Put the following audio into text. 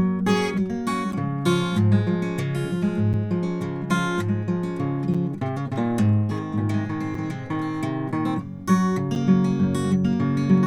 (no speech)